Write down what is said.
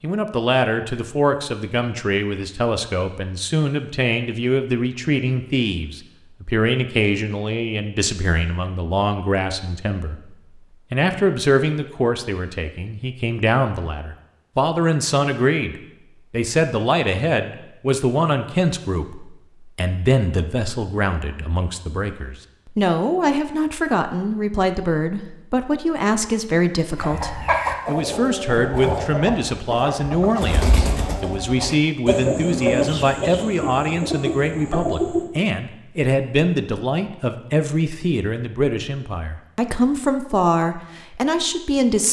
He went up the ladder to the forks of the gum tree with his telescope and soon obtained a view of the retreating thieves, appearing occasionally and disappearing among the long grass and timber. And after observing the course they were taking, he came down the ladder. Father and son agreed. They said the light ahead was the one on Kent's group. And then the vessel grounded amongst the breakers. "No, I have not forgotten," replied the bird, "but what you ask is very difficult." It was first heard with tremendous applause in New Orleans. It was received with enthusiasm by every audience in the Great Republic, and it had been the delight of every theater in the British Empire. "I come from far, and I should be in